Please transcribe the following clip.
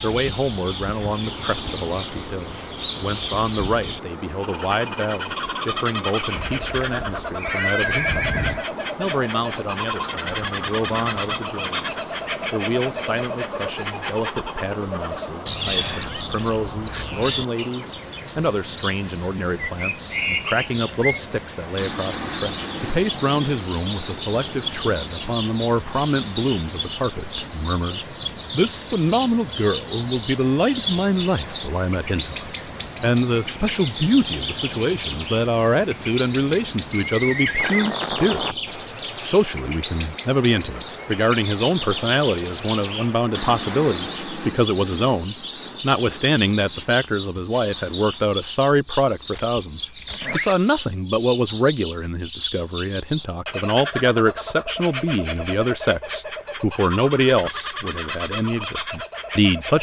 Their way homeward ran along the crest of a lofty hill, whence on the right they beheld a wide valley, differing both in feature and atmosphere from that of the Hincklefers. Milbury mounted on the other side, and they drove on out of the grove, their wheels silently crushing delicate patterned mosses, hyacinths, primroses, lords and ladies, and other strange and ordinary plants, and cracking up little sticks that lay across the track. He paced round his room with a selective tread upon the more prominent blooms of the carpet, and murmured, "This phenomenal girl will be the light of my life while I am at Hinton. And the special beauty of the situation is that our attitude and relations to each other will be purely spiritual. Socially, we can never be intimate." Regarding his own personality as one of unbounded possibilities, because it was his own, notwithstanding that the factors of his life had worked out a sorry product for thousands. He saw nothing but what was regular in his discovery at Hintock of an altogether exceptional being of the other sex, who for nobody else would have had any existence. Indeed, such